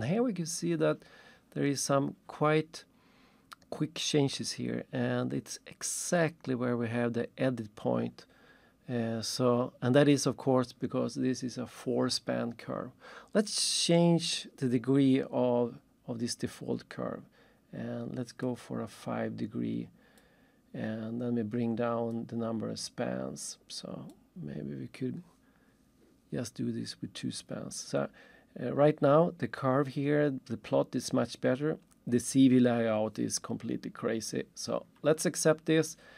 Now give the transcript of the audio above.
Here we can see that there is some quite quick changes here, and it's exactly where we have the edit point. And that is of course because this is a 4-span curve. Let's change the degree of this default curve, and let's go for a 5 degree, and then we bring down the number of spans. So maybe we could just do this with 2 spans. So right now the curve here, the plot is much better. The CV layout is completely crazy. So let's accept this,